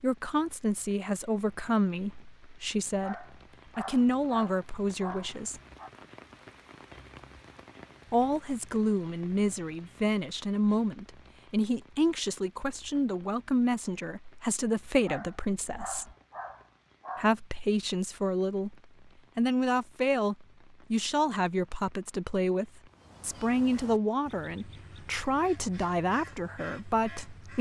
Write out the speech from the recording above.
"Your constancy has overcome me," she said. "I can no longer oppose your wishes." All his gloom and misery vanished in a moment, and he anxiously questioned the welcome messenger as to the fate of the princess. "Have patience for a little, and then without fail you shall have your puppets to play with," sprang into the water and tried to dive after her, but